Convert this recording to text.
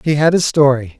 He had his story.